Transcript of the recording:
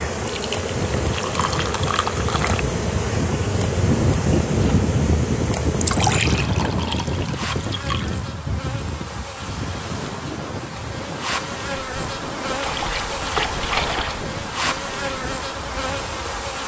(no speech)